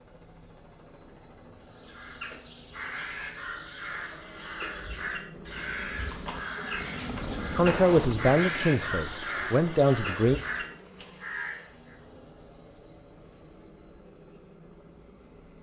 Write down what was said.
Hanukkah, with his band of kinsfolk, went down to the great